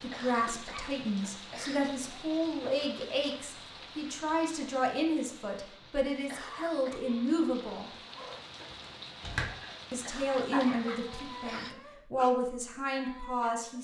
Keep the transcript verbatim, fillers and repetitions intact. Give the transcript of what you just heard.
The grasp tightens so that his whole leg aches. He tries to draw in his foot, but it is held immovable. His tail in under the peat bank, while with his hind paws he